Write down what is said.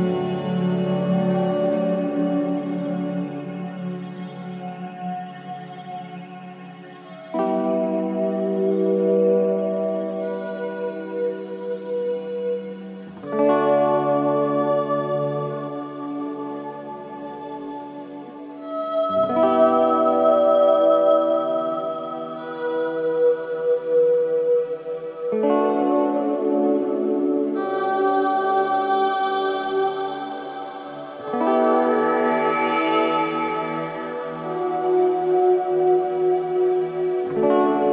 (no speech)